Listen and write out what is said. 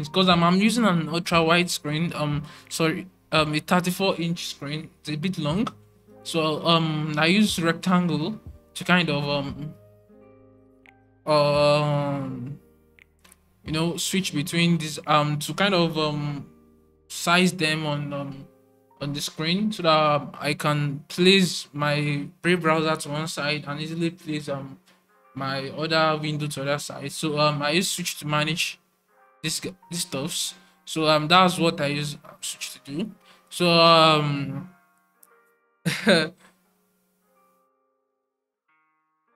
It's because I'm using an ultra wide screen. Sorry, a 34-inch screen. It's a bit long, so I use rectangle to kind of you know, switch between these to kind of size them on the screen, so that I can place my Brave browser to one side and easily place my other window to the other side. So I use switch to manage these stuffs. So that's what I use switch to do. So